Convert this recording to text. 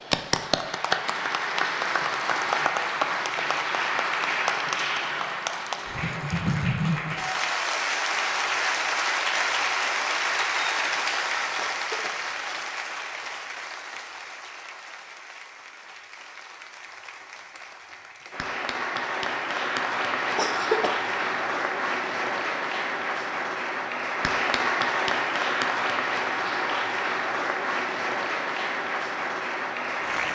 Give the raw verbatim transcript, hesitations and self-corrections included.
(no speech)